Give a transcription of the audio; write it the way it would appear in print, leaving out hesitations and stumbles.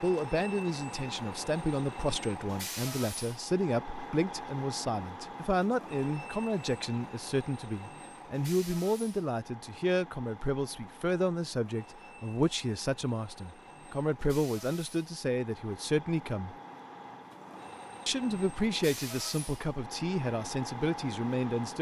Bill abandoned his intention of stamping on the prostrate one, and the latter, sitting up, blinked and was silent. If I am not in, Comrade Jackson is certain to be, and he will be more than delighted to hear Comrade Preble speak further on the subject of which he is such a master. Comrade Preble was understood to say that he would certainly come. I shouldn't have appreciated this simple cup of tea had our sensibilities remained unstirred.